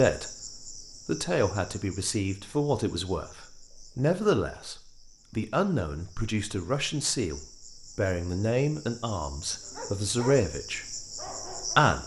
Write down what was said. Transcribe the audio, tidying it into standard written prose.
Yet, the tale had to be received for what it was worth. Nevertheless, the unknown produced a Russian seal bearing the name and arms of the Tsarevich, and